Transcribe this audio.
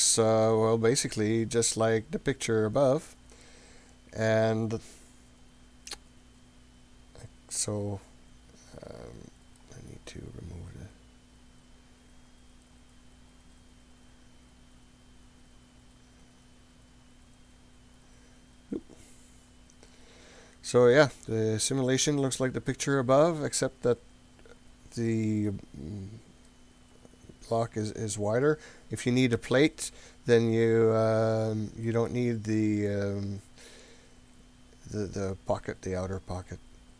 looks, well, basically just like the picture above. And so I need to remove the So yeah, the simulation looks like the picture above, except that the block is wider. If you need a plate, then you don't need the pocket, the outer pocket.